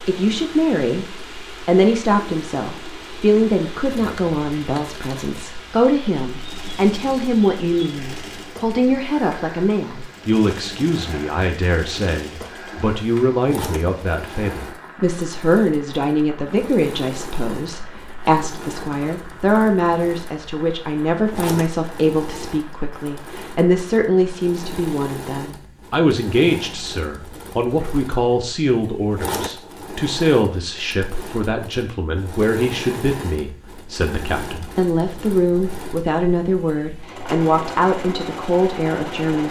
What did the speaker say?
If you should marry, and then he stopped himself, feeling that he could not go on in Belle's presence. Go to him and tell him what you mean, holding your head up like a man. You'll excuse me, I dare say, but you remind me of that fable. Mrs. Hearn is dining at the vicarage, I suppose? Asked the squire. There are matters as to which I never find myself able to speak quickly, and this certainly seems to be one of them. I was engaged, sir, on what we call sealed orders, to sail this ship for that gentleman where he should bid me, said the captain. And left the room without another word, and walked out into the cold air of Germany